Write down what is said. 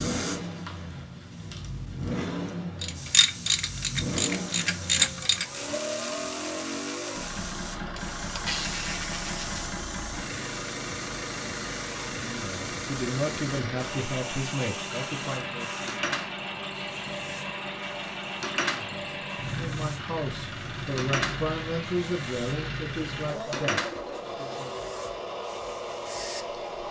You do not even have to help his mate. Got to fight in my house. The requirement is a dwelling that is right there.